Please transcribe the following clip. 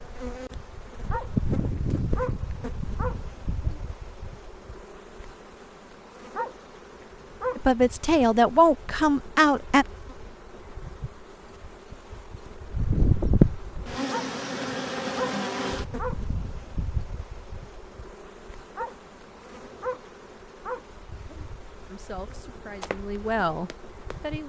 Of its tail that won't come out at himself surprisingly well. That he